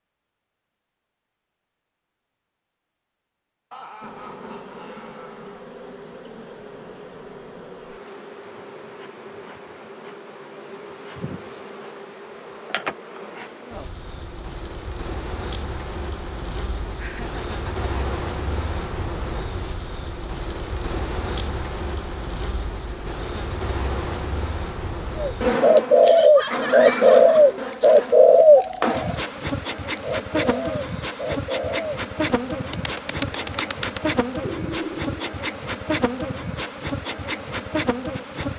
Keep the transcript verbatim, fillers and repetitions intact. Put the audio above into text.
(no speech)